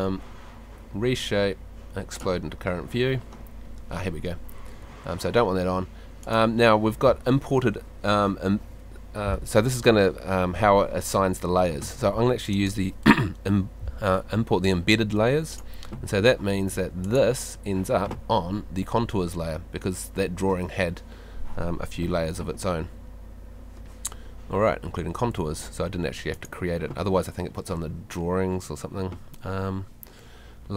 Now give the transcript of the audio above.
Reshape, explode into current view. Here we go. So I don't want that on. Now we've got imported, so this is going to how it assigns the layers. So I'm going to actually use the import the embedded layers, and so that means that this ends up on the contours layer because that drawing had a few layers of its own. Alright, including contours, so I didn't actually have to create it, otherwise I think it puts on the drawings or something.